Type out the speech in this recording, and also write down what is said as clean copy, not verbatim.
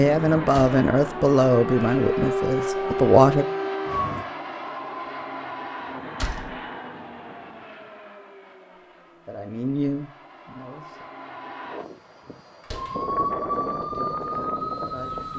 Heaven above and earth below be my witnesses. Let the water that I mean you no sin. But I should